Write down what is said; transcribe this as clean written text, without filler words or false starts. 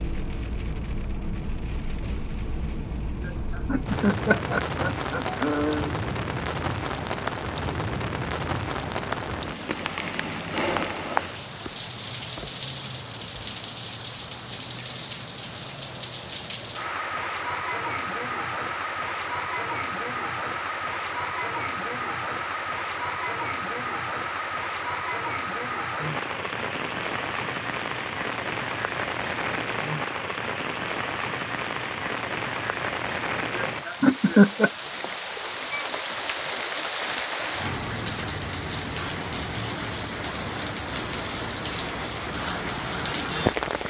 (no speech)